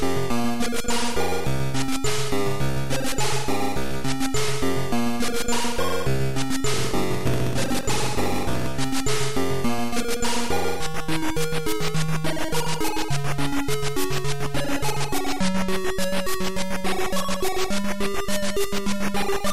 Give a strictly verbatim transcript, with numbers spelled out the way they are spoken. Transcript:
(no speech)